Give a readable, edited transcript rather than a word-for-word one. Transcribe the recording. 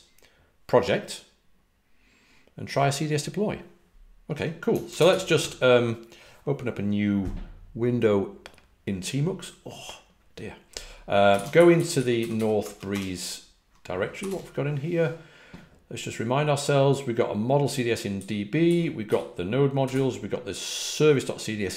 project and try CDS deploy. Okay, cool. So let's just open up a new window in tmux. Oh dear. Go into the North Breeze directory, what we've got in here. Let's just remind ourselves, we've got a model CDS in DB, we've got the node modules, we've got this service.cds